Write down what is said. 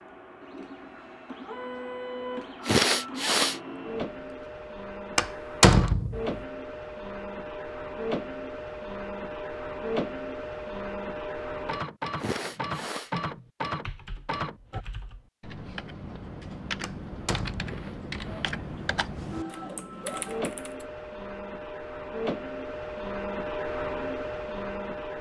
(no speech)